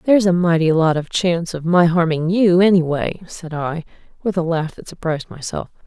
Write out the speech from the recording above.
"There's a mighty lot of chance of my harming you, anyway," said I, with a laugh that surprised myself.